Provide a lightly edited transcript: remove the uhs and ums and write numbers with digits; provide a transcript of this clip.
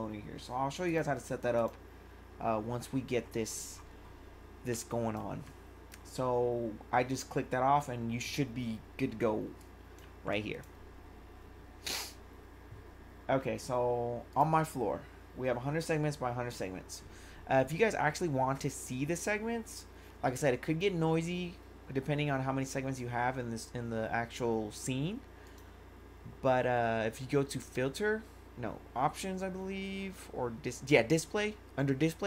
here. So I'll show you guys how to set that up once we get this going on. So I just click that off and you should be good to go right here. Okay, so on my floor we have 100 segments by 100 segments. If you guys actually want to see the segments, like I said, it could get noisy depending on how many segments you have in the actual scene. But if you go to filter, no, options, I believe, or display, under display